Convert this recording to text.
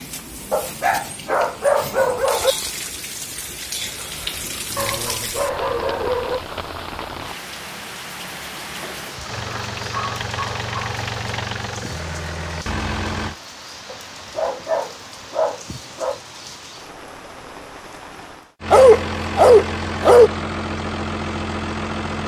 (no speech)